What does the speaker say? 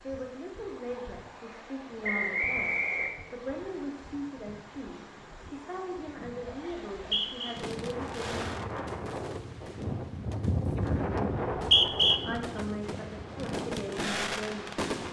It was Mrs. Redbreast who was speaking all the time, but when they were seated at tea, she found him as agreeable as she had already been. I saw my cup of tea today in my brain,